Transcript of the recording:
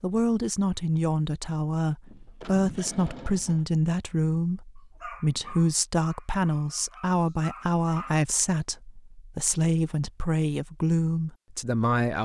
The world is not in yonder tower, earth is not prisoned in that room, mid whose dark panels, hour by hour, I have sat, the slave and prey of gloom. To the my